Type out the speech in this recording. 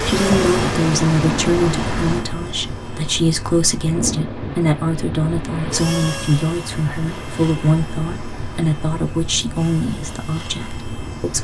She doesn't know that there is another Turner to Hermitage, that she is close against it, and that Arthur Donathon is only a few yards from her, full of one thought, and a thought of which she only is the object.